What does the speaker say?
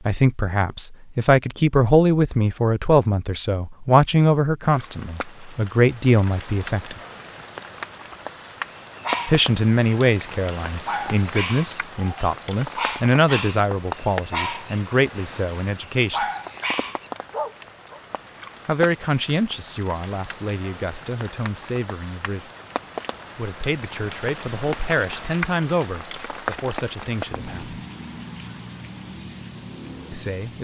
I think perhaps, if I could keep her wholly with me for a 12-month or so, watching over her constantly, a great deal might be effected. Efficient in many ways, Caroline, in goodness, in thoughtfulness, and in other desirable qualities, and greatly so in education. How very conscientious you are, laughed Lady Augusta, her tone savouring of ridicule. Would have paid the church rate for the whole parish 10 times over, before such a thing should have happened. I say,